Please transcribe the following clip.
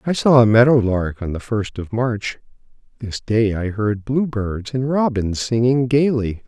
I saw a meadowlark on the 1st of March. This day I heard bluebirds and robins singing gaily.